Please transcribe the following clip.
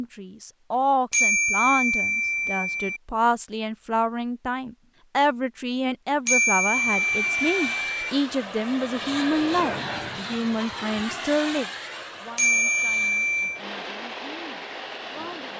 trees, oaks, and plantains, there stood parsley and flowering thyme. Every tree and every flower had its name. Each of them was a human life. The human friend still lived, one in China and another in India.